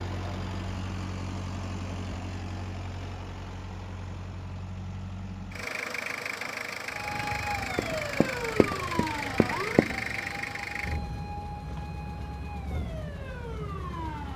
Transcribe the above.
(no speech)